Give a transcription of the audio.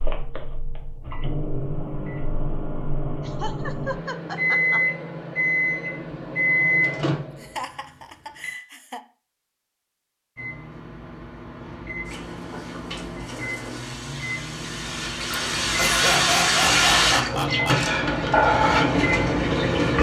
(no speech)